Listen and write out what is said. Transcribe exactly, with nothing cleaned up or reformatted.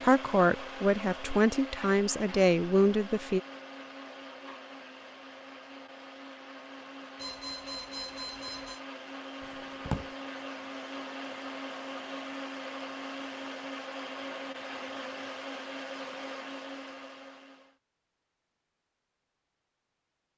Harcourt would have twenty times a day wounded the field.